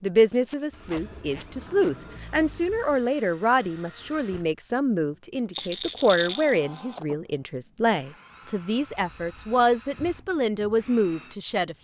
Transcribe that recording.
The business of a sleuth is to sleuth, and sooner or later Roddy must surely make some move to indicate the quarter wherein his real interest lay. Of these efforts was that Miss Belinda was moved to shed a